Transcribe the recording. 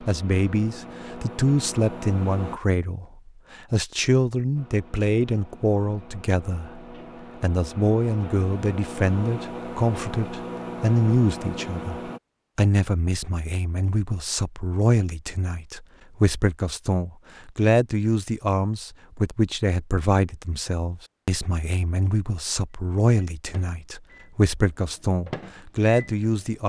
As babies, the two slept in one cradle. As children, they played and quarreled together. And as boy and girl, they defended, comforted, and amused each other. "I never miss my aim, and we will sup royally tonight," whispered Gaston, glad to use the arms with which they had provided themselves. "Miss my aim, and we will sup royally tonight," whispered Gaston, glad to use the